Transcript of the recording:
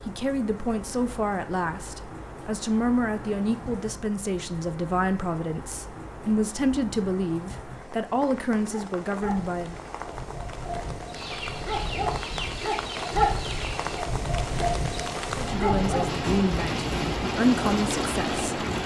He carried the point so far at last, as to murmur at the unequal dispensations of divine providence, and was tempted to believe that all occurrences were governed by villains as the Green Lantern, uncommon success,